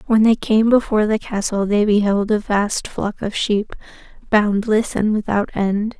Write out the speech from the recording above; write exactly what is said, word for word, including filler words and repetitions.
When they came before the castle, they beheld a vast flock of sheep, boundless and without end,